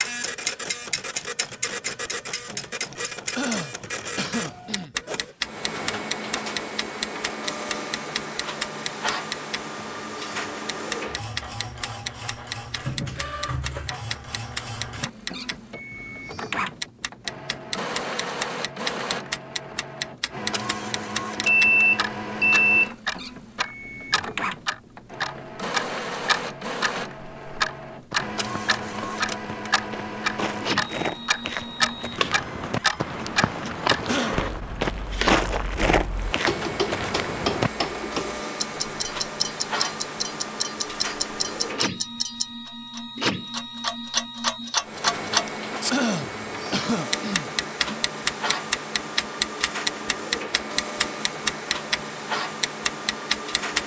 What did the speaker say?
(no speech)